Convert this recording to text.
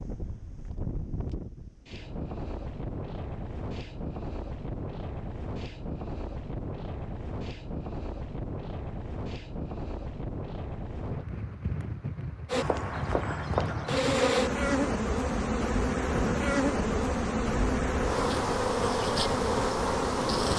(no speech)